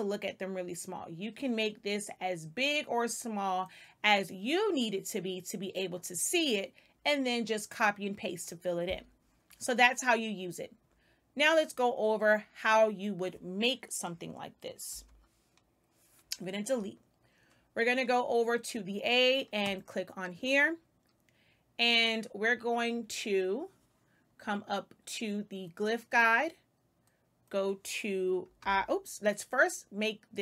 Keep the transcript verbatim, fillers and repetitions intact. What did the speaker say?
look at them really small. You can make this as big or small as you need it to be to be able to see it, and then just copy and paste to fill it in. So that's how you use it. Now let's go over how you would make something like this. I'm going to delete. We're going to go over to the A and click on here. And we're going to come up to the glyph guide. Go to, uh, oops, let's first make this.